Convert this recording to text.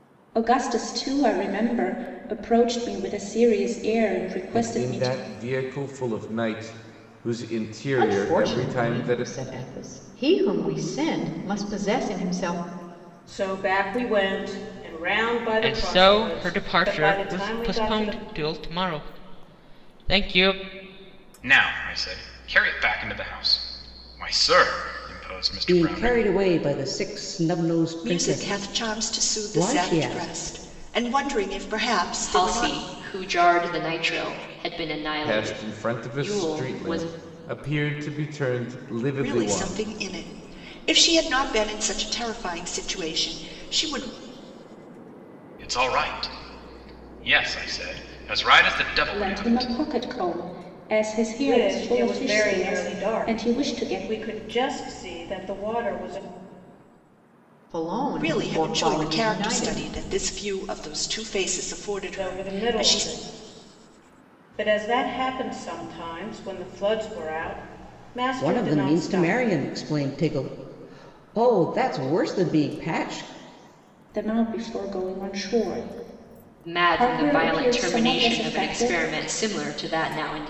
Augustus too, I remember, approached me with a serious air and requested me to... that vehicle full of night, whose interior every time that it... said Athos, he whom we send must possess in himself... So back we went, and round by the crossroads. And so her departure was postponed till tomorrow. Thank you. Now, I said, carry it back into the house. Why, sir, imposed Mr. Being carried away by the 6 snub-nosed princesses. Music hath charms to soothe the savage breast, and wondering if perhaps Halsey, who jarred the nitro, had been annihilated. Passed in front of a street lamp, appeared to be turned lividly really something in it. If she had not been in such a terrifying situation, she would... It's all right. Yes, I said, as right as the devil. Lent him a pocket comb, as his hair was full of fish dark, and he wished to get... We could just see that the water was... Alone. Really have enjoyed the character study that this view of those 2 faces afforded her. Over the middle of it. But as that happened sometimes when the floods were out, Master one of them means to Marion, explained Tiggle. Oh, that's worse than being patched. The night before going on shore. Mad from the violent termination of an experiment similar to that now in